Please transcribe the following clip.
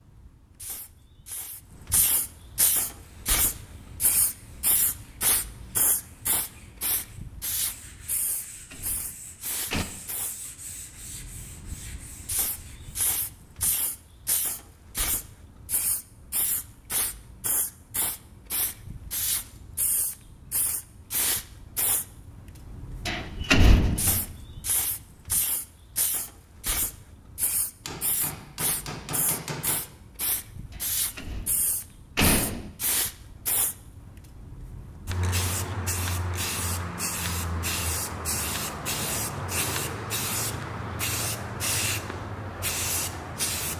(no speech)